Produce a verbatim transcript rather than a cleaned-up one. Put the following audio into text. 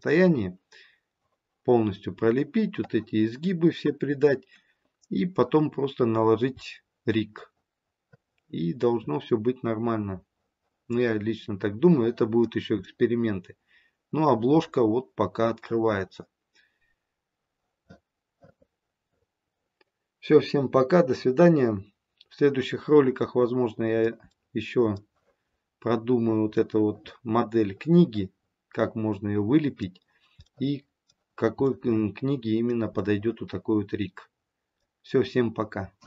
расстоянии. Полностью пролепить, вот эти изгибы все придать. И потом просто наложить риг. И должно все быть нормально. Ну, я лично так думаю, это будут еще эксперименты. Ну, обложка вот пока открывается. Все, всем пока, до свидания. В следующих роликах, возможно, я еще продумаю вот эту вот модель книги, как можно ее вылепить и к какой книге именно подойдет вот такой вот риг. Все, всем пока.